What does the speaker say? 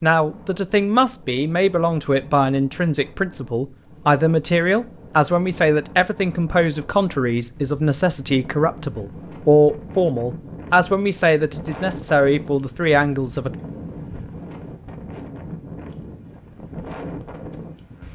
Now, that a thing must be may belong to it by an intrinsic principle, either material, as when we say that everything composed of contraries is of necessity corruptible, or formal, as when we say that it is necessary for the three angles of a